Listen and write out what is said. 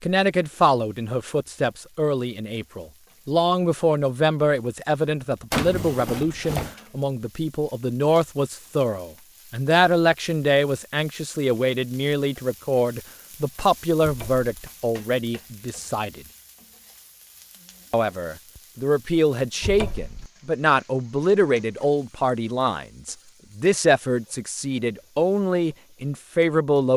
Connecticut followed in her footsteps early in April. Long before November, it was evident that the political revolution among the people of the North was thorough, and that Election Day was anxiously awaited merely to record the popular verdict already decided. However, the repeal had shaken, but not obliterated old party lines. This effort succeeded only in favorable